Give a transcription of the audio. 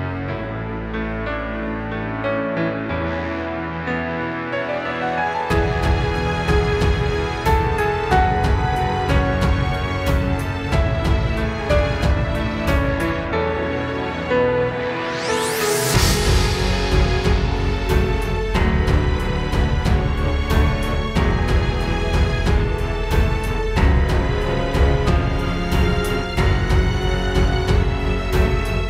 (no speech)